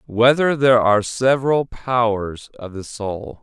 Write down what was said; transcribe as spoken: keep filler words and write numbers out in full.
Whether there are several powers of the soul.